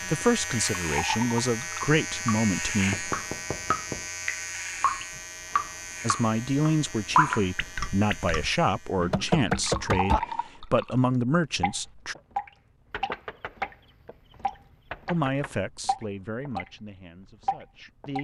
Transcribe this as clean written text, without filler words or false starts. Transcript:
The first consideration was a great moment to me, as my dealings were chiefly not by a shop or chance trade, but among the merchants. My effects lay very much in the hands of such.